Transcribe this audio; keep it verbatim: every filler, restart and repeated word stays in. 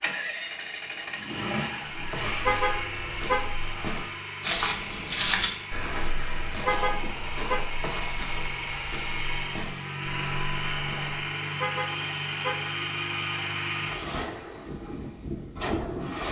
(no speech)